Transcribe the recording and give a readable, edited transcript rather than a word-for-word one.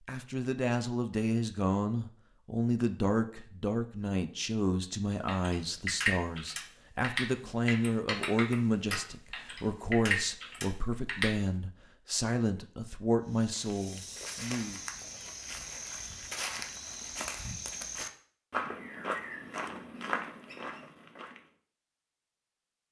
After the dazzle of day is gone, only the dark, dark night shows to my eyes the stars. After the clangor of organ majestic, or chorus, or perfect band, silent athwart my soul, move.